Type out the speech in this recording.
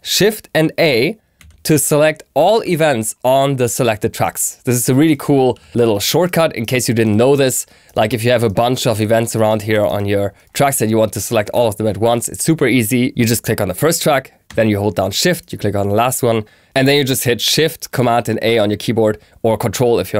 Shift and A to select all events on the selected tracks. This is a really cool little shortcut in case you didn't know this. Like if you have a bunch of events around here on your tracks and you want to select all of them at once, it's super easy. You just click on the first track, then you hold down Shift, you click on the last one, and then you just hit Shift, Command and A on your keyboard, or Control if you're